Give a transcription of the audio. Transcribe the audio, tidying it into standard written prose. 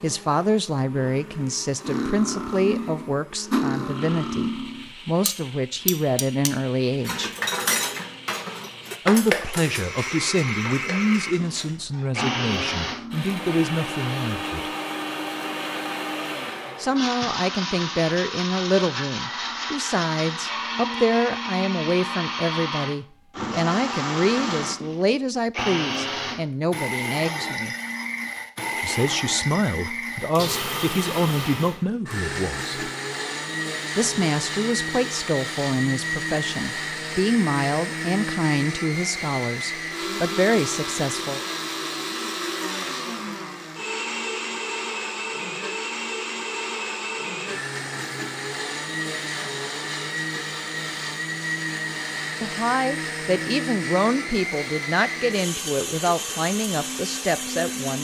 His father's library consisted principally of works on divinity, most of which he read at an early age. Oh, the pleasure of descending with ease, innocence, and resignation. Indeed, there is nothing like it. Somehow I can think better in a little room. Besides, up there I am away from everybody, and I can read as late as I please, and nobody nags me. She says she smiled and asked if His Honour did not know who it was. This master was quite skillful in his profession, being mild and kind to his scholars, but very successful. So high that even grown people did not get into it without climbing up the steps at one